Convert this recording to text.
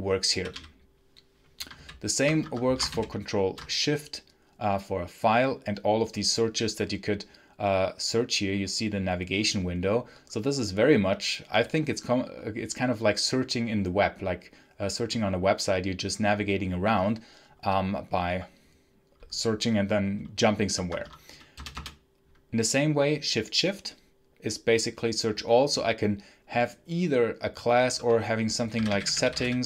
works here. The same works for Control-Shift for a file, and all of these searches that you could search here. You see the navigation window. So this is very much, I think it's kind of like searching in the web, like searching on a website. You're just navigating around by searching and then jumping somewhere. In the same way, Shift-Shift is basically search all, so I can have either a class or having something like settings